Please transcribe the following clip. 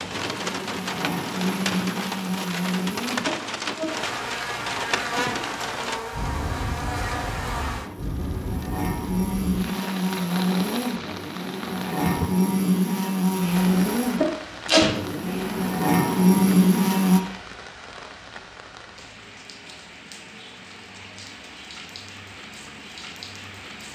(no speech)